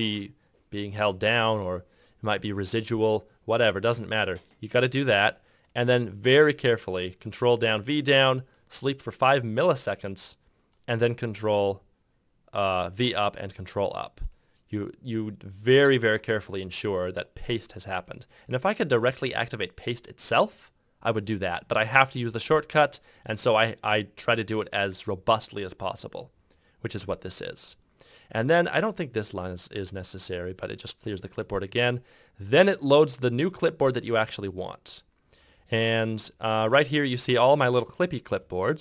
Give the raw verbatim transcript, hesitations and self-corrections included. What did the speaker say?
be being held down, or it might be residual, whatever, doesn't matter. You got to do that, and then very carefully control down V down, sleep for five milliseconds, and then control uh, V up and control up. You, you very, very carefully ensure that paste has happened. And if I could directly activate paste itself, I would do that. But I have to use the shortcut, and so I, I try to do it as robustly as possible, which is what this is. And then I don't think this line is, is necessary, but it just clears the clipboard again. Then it loads the new clipboard that you actually want. And uh, right here you see all my little clippy clipboards.